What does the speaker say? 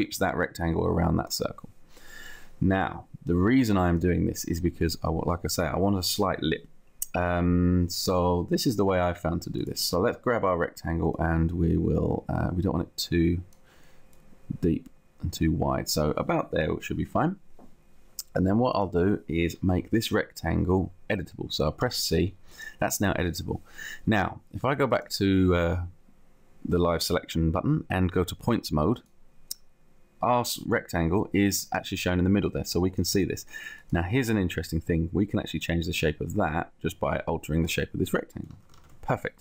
keeps that rectangle around that circle. Now, the reason I'm doing this is because, like I say, I want a slight lip. So this is the way I found to do this. So let's grab our rectangle, and we will, we don't want it too deep and too wide. So about there, it should be fine. And then what I'll do is make this rectangle editable. So I'll press C, that's now editable. Now, if I go back to the live selection button and go to points mode, our rectangle is actually shown in the middle there, so we can see this. Now here's an interesting thing. We can actually change the shape of that just by altering the shape of this rectangle. Perfect.